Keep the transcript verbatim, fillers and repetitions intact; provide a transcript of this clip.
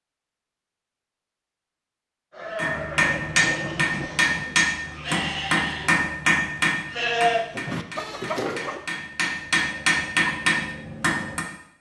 (no speech)